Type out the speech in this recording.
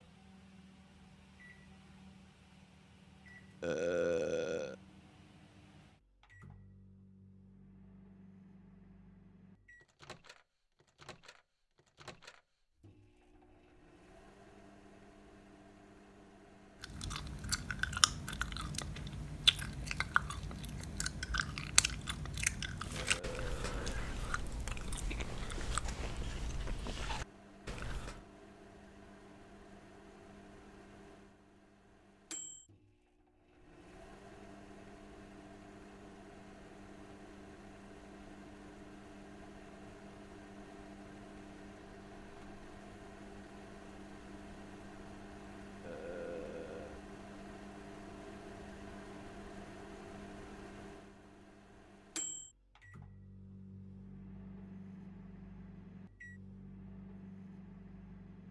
(no speech)